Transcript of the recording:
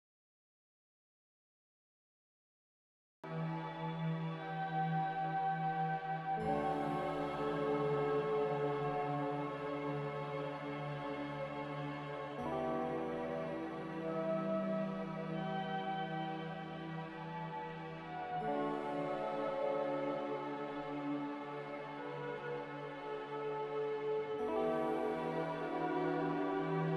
(no speech)